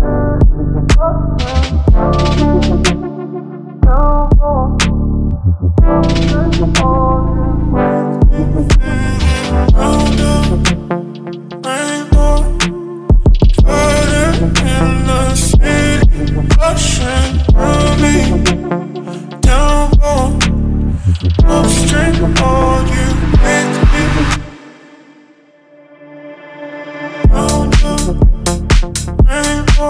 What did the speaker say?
(no speech)